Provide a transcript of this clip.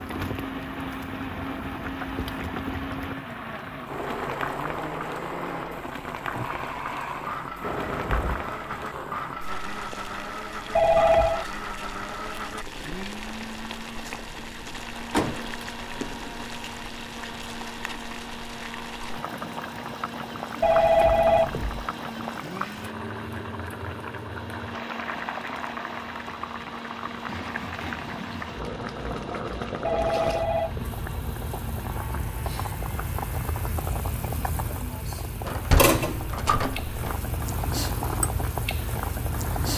(no speech)